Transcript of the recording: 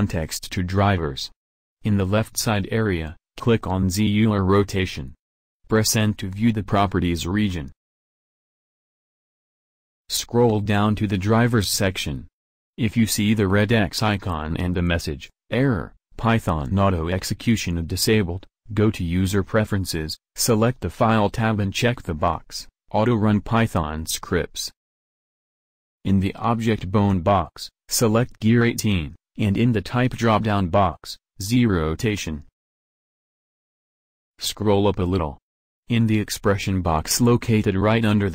context to drivers. In the left side area, click on Z Euler rotation. Press N to view the properties region. Scroll down to the drivers section. If you see the red X icon and a message, error, Python auto execution disabled, go to User Preferences, select the File tab and check the box, Auto Run Python Scripts. In the Object Bone box, select Gear 18, and in the Type drop-down box, Z Rotation. Scroll up a little. In the Expression box located right under